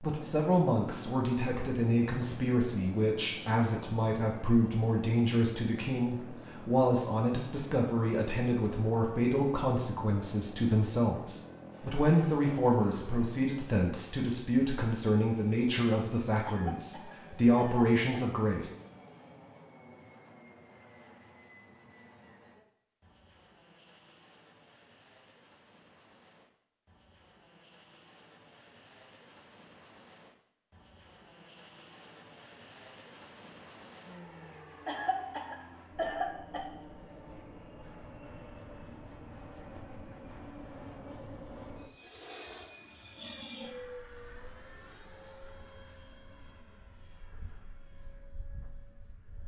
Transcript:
But several monks were detected in a conspiracy which, as it might have proved more dangerous to the king, was on its discovery attended with more fatal consequences to themselves. But when the reformers proceeded thence to dispute concerning the nature of the sacraments, the operations of grace,